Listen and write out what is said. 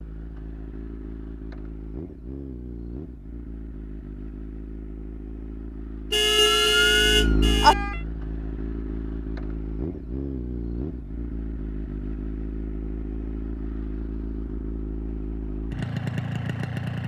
(no speech)